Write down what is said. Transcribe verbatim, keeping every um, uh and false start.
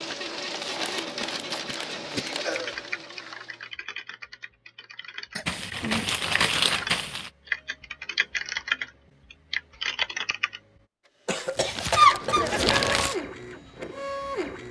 (no speech)